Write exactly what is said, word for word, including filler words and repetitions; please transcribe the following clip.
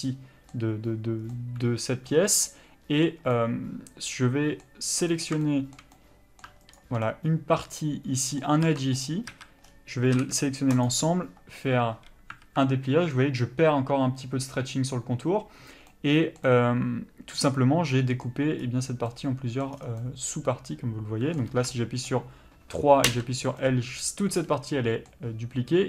de, de, de, de cette pièce. Et euh, je vais sélectionner voilà, une partie ici, un edge ici. Je vais sélectionner l'ensemble, faire un dépliage. Vous voyez que je perds encore un petit peu de stretching sur le contour. Et euh, tout simplement, j'ai découpé eh bien, cette partie en plusieurs euh, sous-parties, comme vous le voyez. Donc là, si j'appuie sur trois et j'appuie sur L, toute cette partie, elle est euh, dupliquée.